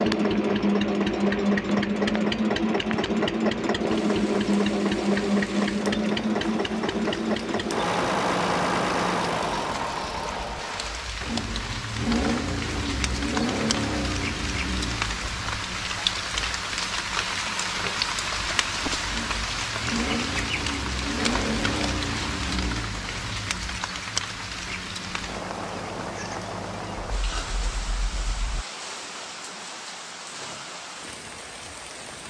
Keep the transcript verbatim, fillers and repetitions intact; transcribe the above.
(no speech)